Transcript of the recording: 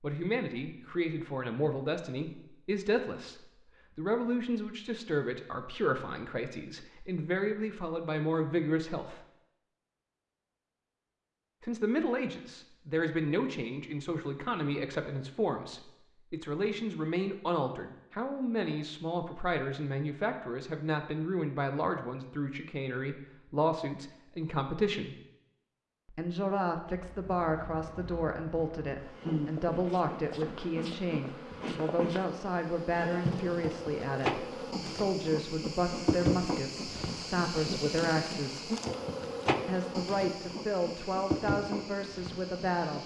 What humanity, created for an immortal destiny, is deathless. The revolutions which disturb it are purifying crises, invariably followed by more vigorous health. Since the Middle Ages, there has been no change in social economy except in its forms. Its relations remain unaltered. How many small proprietors and manufacturers have not been ruined by large ones through chicanery, lawsuits, and competition? Enjolras fixed the bar across the door and bolted it, and double-locked it with key and chain, while those outside were battering furiously at it. Soldiers with the butts of their muskets, sappers with their axes. Has the right to fill 12,000 verses with a battle.